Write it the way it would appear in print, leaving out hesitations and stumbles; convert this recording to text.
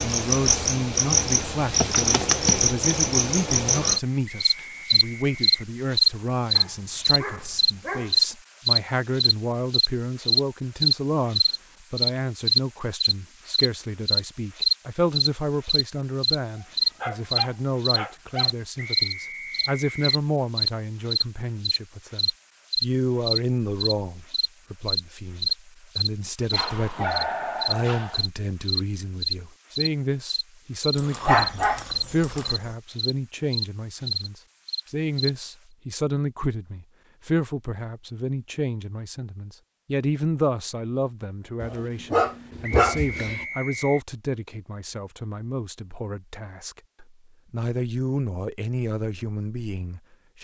and the road seemed not to be flat at first, but as if it were leaping up to meet us, and we waited for the earth to rise and strike us in the face. My haggard and wild appearance awoke intense alarm, but I answered no question, scarcely did I speak. I felt as if I were placed under a ban, as if I had no right to claim their sympathies, as if never more might I enjoy companionship with them. "You are in the wrong," replied the fiend, "and instead of threatening me, I am content to reason with you." Saying this, he suddenly quitted me, fearful perhaps of any change in my sentiments. Yet even thus I loved them to adoration, and to save them I resolved to dedicate myself to my most abhorred task. "Neither you nor any other human being